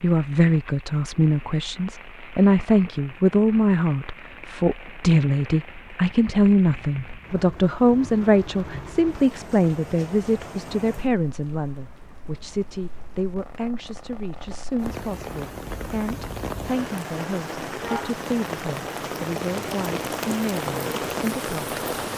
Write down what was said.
You are very good to ask me no questions, and I thank you with all my heart, for, dear lady, I can tell you nothing." But Dr. Holmes and Rachel simply explained that their visit was to their parents in London, which city they were anxious to reach as soon as possible, and, thanking their host, they took leave of her, the reserved wife, and Mary, and departed.